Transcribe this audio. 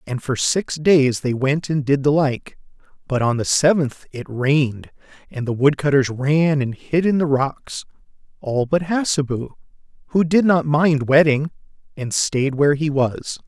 and for 6 days they went and did the like. But on the 7th it rained, and the woodcutters ran and hid in the rocks, all but Hassebu, who did not mind wetting, and stayed where he was.